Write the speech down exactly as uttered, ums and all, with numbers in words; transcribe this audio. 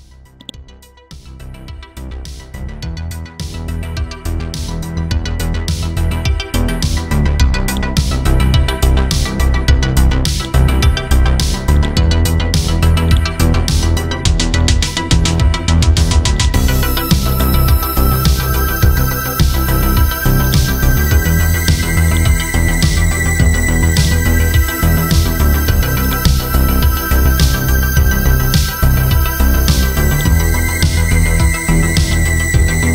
(no speech)